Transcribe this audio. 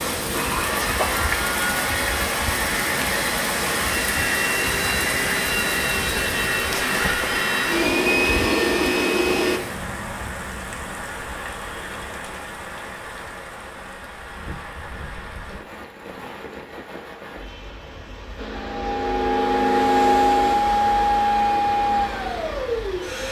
(no speech)